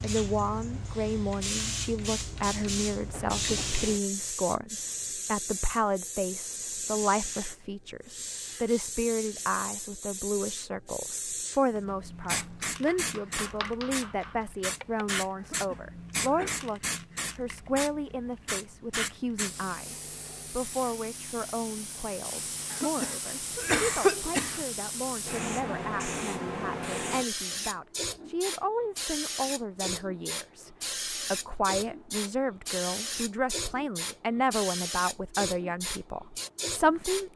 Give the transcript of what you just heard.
In the warm, gray morning, she looked at her mirrored self with pitying scorn, at the pallid face, the lifeless features, the dispirited eyes with their bluish circles. For the most part, Lynnfield people believed that Bessie had thrown Lawrence over. Lawrence looked her squarely in the face with accusing eyes, before which her own quailed. Moreover, she felt quite sure that Lawrence would never ask Maggie Hatfield anything about it. She had always been older than her years. A quiet, reserved girl who dressed plainly and never went about with other young people. Something